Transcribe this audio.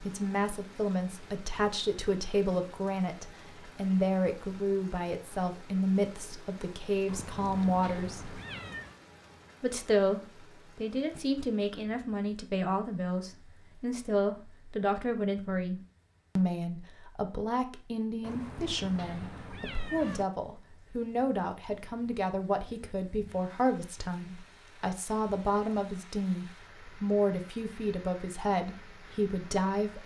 Its massive filaments attached it to a table of granite, and there it grew by itself in the midst of the cave's calm waters. But still, they didn't seem to make enough money to pay all the bills, and still, the doctor wouldn't worry. Man, a black Indian fisherman, a poor devil, who no doubt had come to gather what he could before harvest time. I saw the bottom of his dinghy, moored a few feet above his head. He would dive